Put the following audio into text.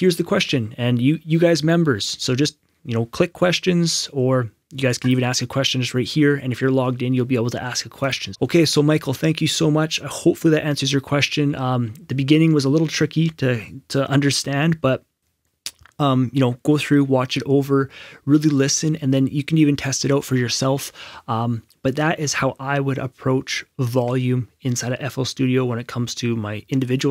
here's the question. And you guys members, so just, click questions, or you guys can even ask a question just right here. And if you're logged in, you'll be able to ask a question. Okay, so Michael, thank you so much. Hopefully that answers your question. The beginning was a little tricky to understand, but go through, watch it over, really listen, and then you can even test it out for yourself. But that is how I would approach volume inside of FL Studio when it comes to my individual